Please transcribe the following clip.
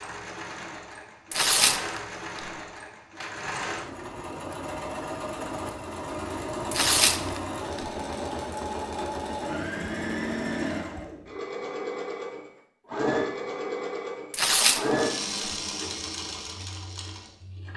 (no speech)